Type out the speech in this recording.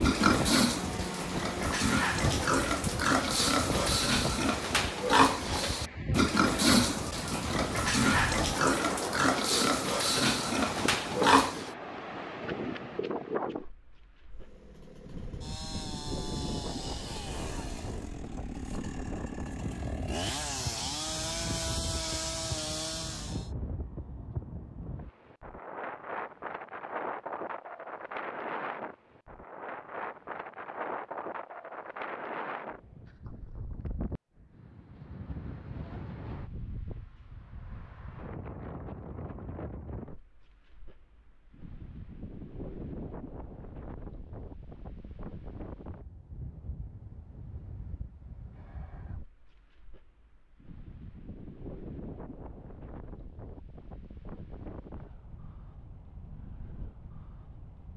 (no speech)